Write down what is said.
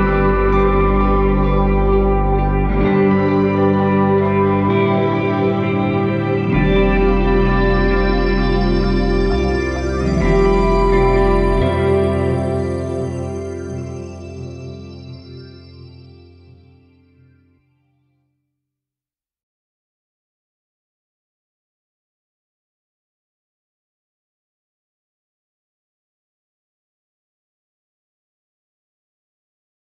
(no speech)